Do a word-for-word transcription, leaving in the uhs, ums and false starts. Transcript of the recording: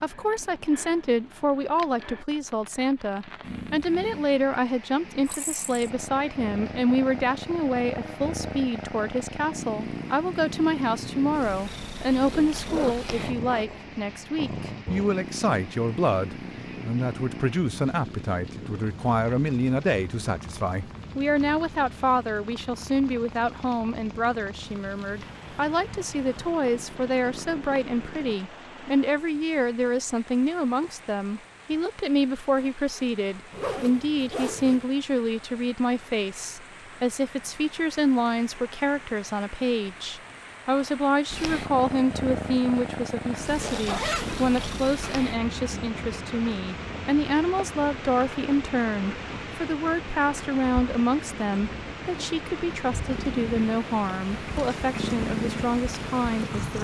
Of course I consented, for we all like to please old Santa, and a minute later I had jumped into the sleigh beside him, and we were dashing away at full speed toward his castle. I will go to my house tomorrow, and open the school, if you like, next week. You will excite your blood, and that would produce an appetite it would require a million a day to satisfy. We are now without father, we shall soon be without home and brothers, she murmured. I like to see the toys, for they are so bright and pretty, and every year there is something new amongst them. He looked at me before he proceeded. Indeed, he seemed leisurely to read my face, as if its features and lines were characters on a page. I was obliged to recall him to a theme which was of necessity one of close and anxious interest to me, and the animals loved Dorothy in turn, for the word passed around amongst them that she could be trusted to do them no harm. Full affection of the strongest kind was the